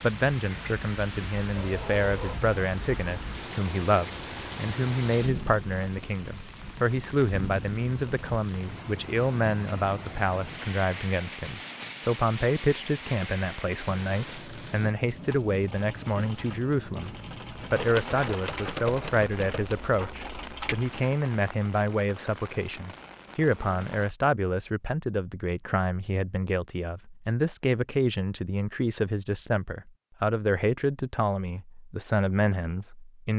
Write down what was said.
But vengeance circumvented him in the affair of his brother Antigonus, whom he loved, and whom he made his partner in the kingdom; for he slew him by the means of the calumnies which ill men about the palace contrived against him. So Pompey pitched his camp in that place one night, and then hasted away the next morning to Jerusalem. But Aristobulus was so affrighted at his approach, that he came and met him by way of supplication. Hereupon Aristobulus repented of the great crime he had been guilty of, and this gave occasion to the increase of his distemper. Out of their hatred to Ptolemy, the son of Menhens, in